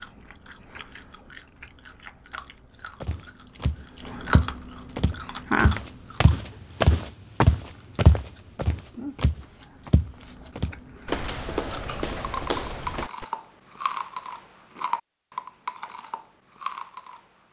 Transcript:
(no speech)